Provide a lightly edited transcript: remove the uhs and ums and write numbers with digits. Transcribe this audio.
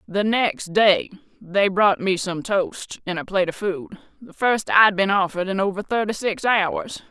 The next day, they brought me some toast and a plate of food, the first I'd been offered in over 36 hours.